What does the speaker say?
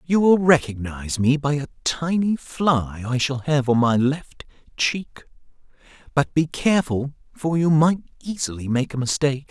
You will recognize me by a tiny fly I shall have on my left cheek. But be careful, for you might easily make a mistake.